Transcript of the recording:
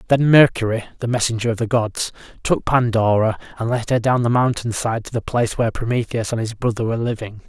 Then Mercury, the messenger of the gods, took Pandora and led her down the mountainside to the place where Prometheus and his brother were living.